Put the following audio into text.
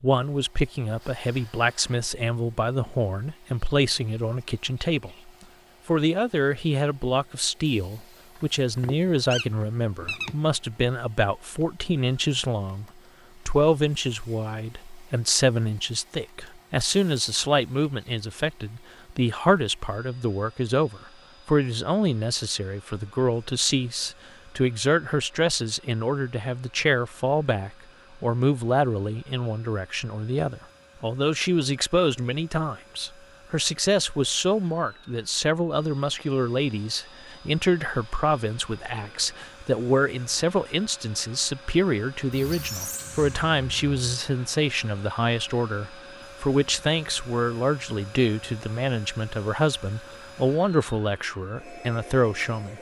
One was picking up a heavy blacksmith's anvil by the horn and placing it on a kitchen table. For the other, he had a block of steel, which, as near as I can remember, must have been about 14 inches long, 12 inches wide, and 7 inches thick. As soon as a slight movement is effected, the hardest part of the work is over, for it is only necessary for the girl to cease to exert her stresses in order to have the chair fall back or move laterally in one direction or the other. Although she was exposed many times, her success was so marked that several other muscular ladies entered her province with acts that were in several instances superior to the original. For a time she was a sensation of the highest order, for which thanks were largely due to the management of her husband, a wonderful lecturer and a thorough showman.